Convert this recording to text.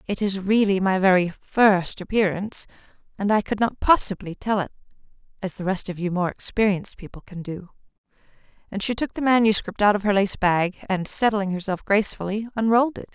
It is really my very first appearance, and I could not possibly tell it, as the rest of you more experienced people can do." And she took the manuscript out of her lace bag, and, settling herself gracefully, unrolled it.